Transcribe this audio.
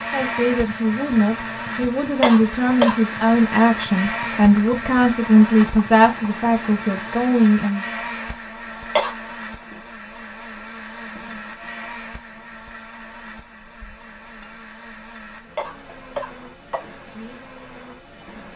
I say that he would not, he would then determine his own action and would consequently possess the faculty of going and